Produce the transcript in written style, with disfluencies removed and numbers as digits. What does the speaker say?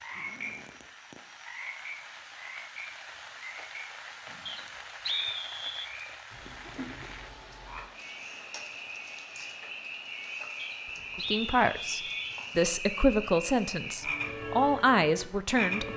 Parts. This equivocal sentence. All eyes were turned